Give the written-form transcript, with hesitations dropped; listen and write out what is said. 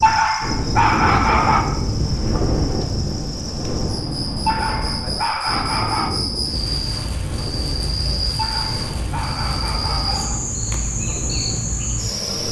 (no speech)